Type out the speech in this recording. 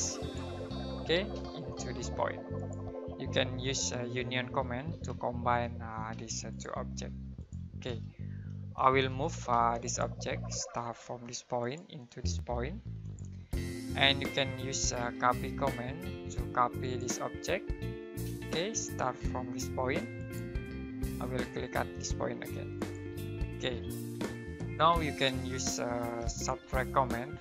this, okay, into this point. You can use a union command to combine these two objects. Okay, I will move this object start from this point into this point, and you can use a copy command to copy this object. Okay, start from this point. I will click at this point again. Okay, now you can use a subtract command